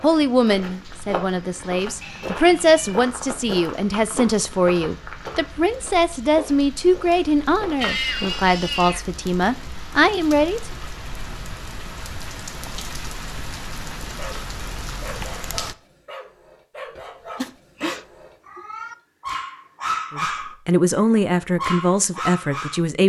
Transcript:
"Holy woman," said one of the slaves, "the princess wants to see you and has sent us for you." "The princess does me too great an honor," replied the false Fatima. "I am ready to..." And it was only after a convulsive effort that she was able